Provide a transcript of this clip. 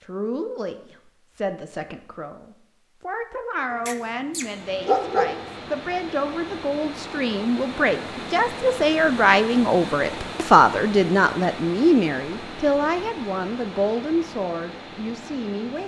"Truly," said the second crow, "for tomorrow when midday strikes, the bridge over the gold stream will break just as they are driving over it. Father did not let me marry till I had won the golden sword you see me waving."